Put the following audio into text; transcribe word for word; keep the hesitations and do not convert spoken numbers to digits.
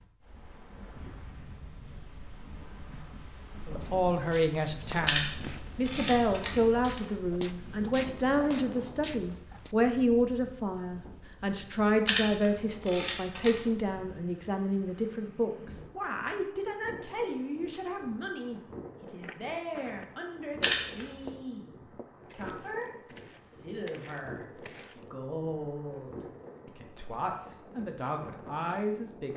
all hurrying out of town. Mister Bell stole out of the room and went down into the study, where he ordered a fire and tried to divert his thoughts by taking down and examining the different books. Why did I not tell you you should have money? It is there, under the tree. Copper, silver, gold. Kick twice, and the dog put eyes as big